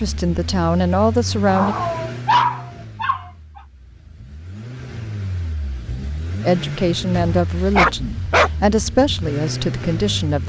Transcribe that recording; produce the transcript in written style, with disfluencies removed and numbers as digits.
interest in the town and all the surrounding education and of religion, and especially as to the condition of